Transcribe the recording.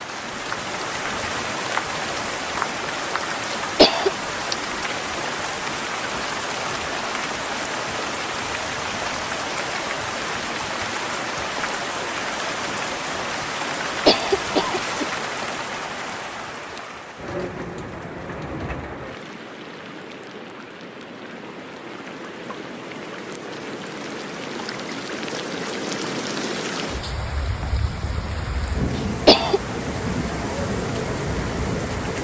(no speech)